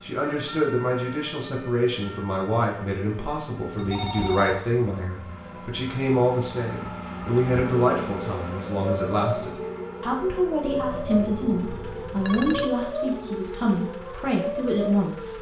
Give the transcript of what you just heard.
She understood that my judicial separation from my wife made it impossible for me to do the right thing by her, but she came all the same, and we had a delightful time as long as it lasted. Albert already asked him to dinner. I warned you last week he was coming. Pray, do it at once.